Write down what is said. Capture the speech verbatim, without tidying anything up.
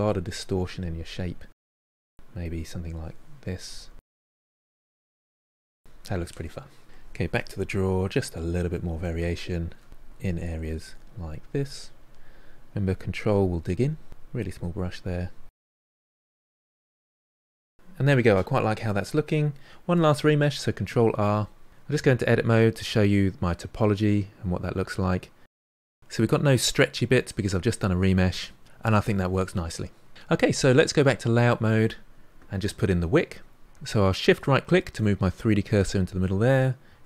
a lot of distortion in your shape. Maybe something like this. That looks pretty fun. Okay, back to the draw, just a little bit more variation in areas like this. Remember, control will dig in. Really small brush there. And there we go, I quite like how that's looking. One last remesh, so control R. I'll just go into edit mode to show you my topology and what that looks like. So we've got no stretchy bits because I've just done a remesh, and I think that works nicely. Okay, so let's go back to layout mode and just put in the wick. So I'll shift right click to move my three D cursor into the middle there,